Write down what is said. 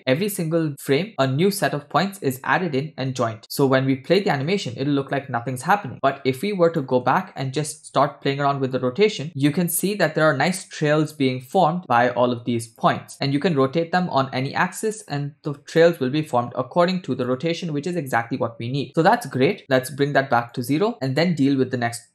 every single frame, a new set of points is added in and joined. So when we play the animation, it'll look like nothing's happening. But if we were to go back and just start playing around with the rotation, you can see that there are nice trails being formed by all of these points. And you can rotate them on any axis and the trails will be formed according to the rotation, which is exactly what we need. So that's great. Let's bring that back to 0 and then deal with the next